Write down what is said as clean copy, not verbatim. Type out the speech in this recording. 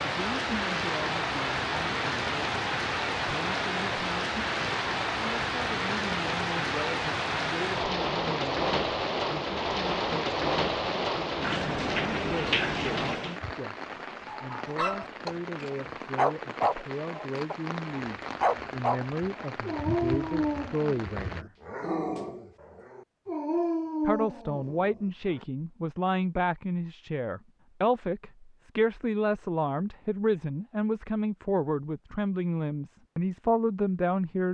And Boaz carried away a scroll of the pale gray-green leaves in memory of his favorite story writer. Cuddlestone, white and shaking, was lying back in his chair. Elphick, scarcely less alarmed, had risen and was coming forward with trembling limbs, and he followed them down here